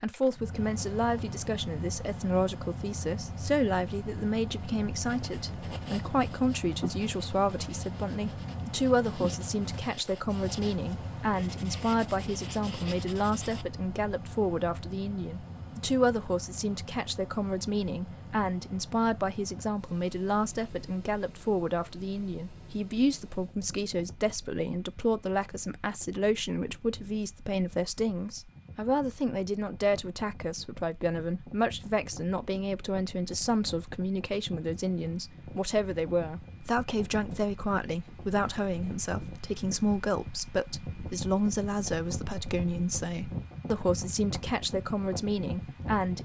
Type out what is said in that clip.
and forthwith commenced a lively discussion of this ethnological thesis, so lively that the Major became excited, and quite contrary to his usual suavity, said bluntly, "The two other horses seem to catch their comrade's meaning, and, inspired by his example, made a last effort and galloped forward after the Indian. The two other horses seemed to catch their comrade's meaning, and, inspired by his example, made a last effort and galloped forward after the Indian. He abused the poor mosquitoes desperately, and deplored the lack of some acid lotion which would have eased the pain of their stings." "I rather think they did not dare to attack us," replied Glenarvan, much vexed at not being able to enter into some sort of communication with those Indians, whatever they were. Thalcave drank very quietly, without hurrying himself, taking small gulps, but as long as a lazo, as the Patagonians say. "The horses seemed to catch their comrade's meaning, and,